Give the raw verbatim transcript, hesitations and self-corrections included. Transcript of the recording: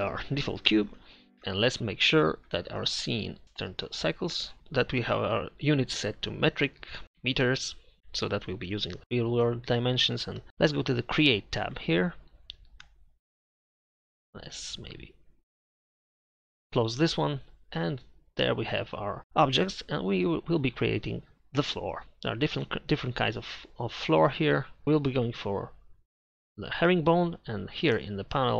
our default cube, and let's make sure that our scene turned to cycles, that we have our units set to metric meters, so that we'll be using real world dimensions. And let's go to the create tab here. Let's maybe close this one, and there we have our objects, and we will be creating the floor. There are different different kinds of, of floor here. We'll be going for the herringbone, and here in the panel